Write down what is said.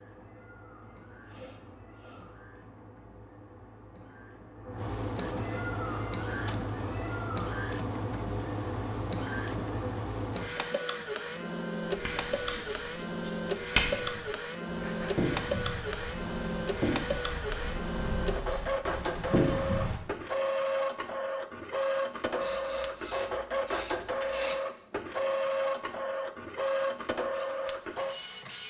(no speech)